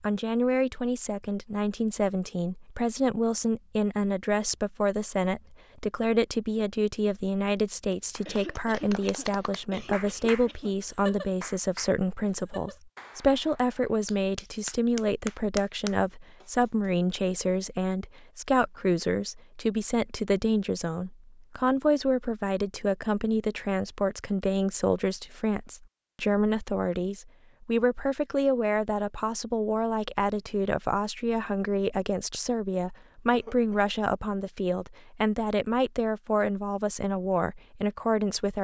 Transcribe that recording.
On January 22, 1917, President Wilson, in an address before the Senate, declared it to be a duty of the United States to take part in the establishment of a stable peace on the basis of certain principles. Special effort was made to stimulate the production of submarine chasers and scout cruisers to be sent to the danger zone. Convoys were provided to accompany the transports conveying soldiers to France. German authorities, we were perfectly aware that a possible warlike attitude of Austria-Hungary against Serbia might bring Russia upon the field, and that it might therefore involve us in a war, in accordance with our